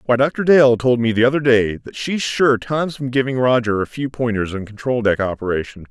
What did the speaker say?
Why, Dr. Dale told me the other day that she's sure Tom's been giving Roger a few pointers on control deck operation.